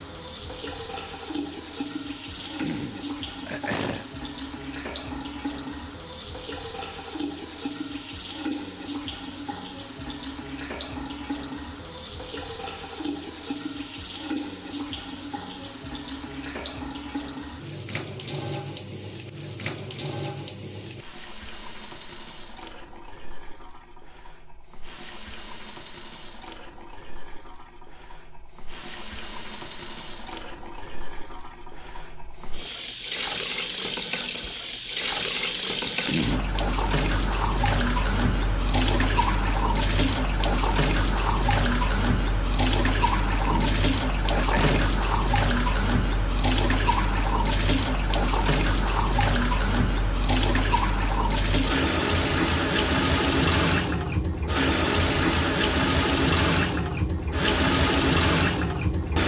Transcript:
(no speech)